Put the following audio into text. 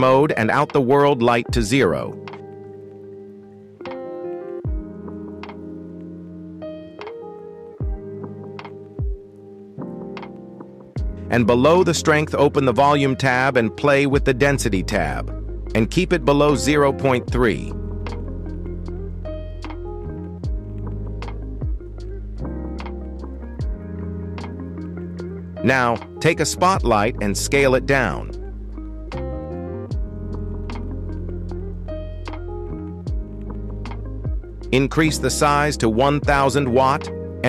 mode and out the world light to 0. And below the strength, open the volume tab and play with the density tab, and keep it below 0.3. Now, take a spotlight and scale it down. Increase the size to 1000 watt